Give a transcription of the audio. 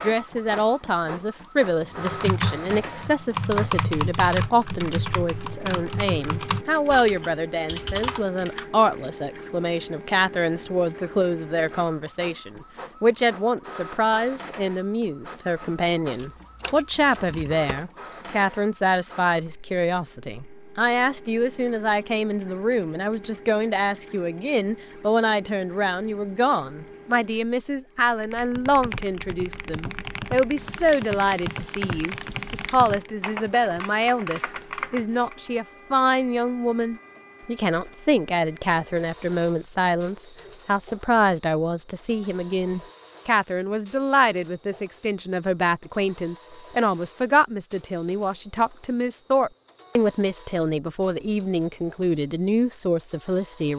Dress is at all times a frivolous distinction, and excessive solicitude about it often destroys its own aim. "How well your brother dances!" was an artless exclamation of Catherine's towards the close of their conversation, which at once surprised and amused her companion. "What chap have you there?" Catherine satisfied his curiosity. "I asked you as soon as I came into the room, and I was just going to ask you again, but when I turned round you were gone." "My dear Mrs. Allen, I long to introduce them. They will be so delighted to see you. The tallest is Isabella, my eldest. Is not she a fine young woman?" "You cannot think," added Catherine after a moment's silence, "how surprised I was to see him again." Catherine was delighted with this extension of her Bath acquaintance, and almost forgot Mr. Tilney while she talked to Miss Thorpe. With Miss Tilney before the evening concluded, a new source of felicity